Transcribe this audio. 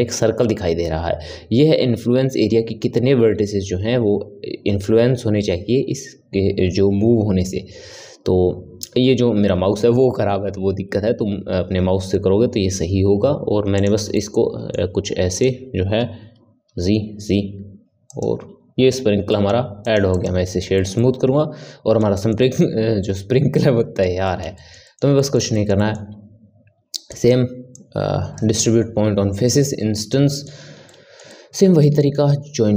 एक सर्कल दिखाई दे रहा है। यह है इन्फ्लुएंस एरिया की कितने वर्टिसेस जो हैं वो इन्फ्लुएंस होने चाहिए इसके जो मूव होने से। तो ये जो मेरा माउस है वो ख़राब है तो वो दिक्कत है, तुम अपने माउस से करोगे तो ये सही होगा। और मैंने बस इसको कुछ ऐसे जो है जी और ये स्प्रिंकल हमारा ऐड हो गया। मैं इसे शेड स्मूथ करूँगा और हमारा जो स्प्रिंकल है वो तैयार है। तो मैं बस कुछ नहीं करना है, same distribute point on faces instance, same वही तरीका, जॉइंट